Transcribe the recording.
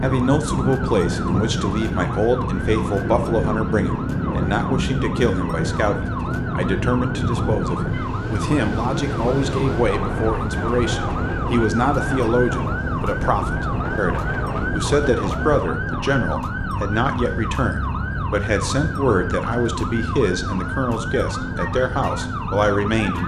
Having no suitable place in which to leave my bold and faithful buffalo hunter Brigham, and not wishing to kill him by scouting, I determined to dispose of him. With him, logic always gave way before inspiration. He was not a theologian, but a prophet, Herodot, who said that his brother, the general, had not yet returned, but had sent word that I was to be his and the colonel's guest at their house while I remained in